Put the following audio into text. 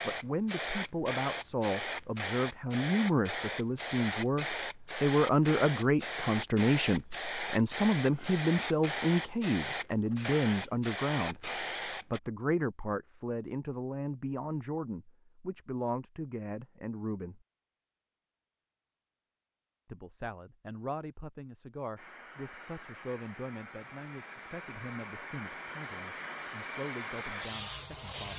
But when the people about Saul observed how numerous the Philistines were, they were under a great consternation, and some of them hid themselves in caves and in dens underground. But the greater part fled into the land beyond Jordan, which belonged to Gad and Reuben. Salad, and Roddy puffing a cigar with such a show of enjoyment that Language suspected him of the sin of casualness, and slowly gulping down a second bottle.